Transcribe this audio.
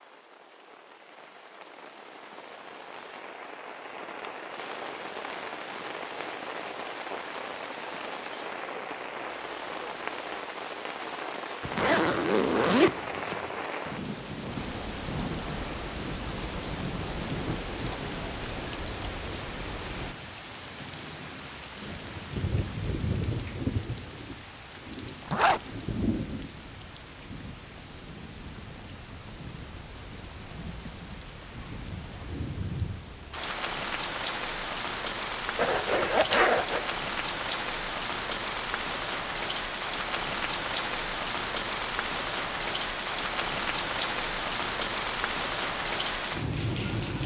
(no speech)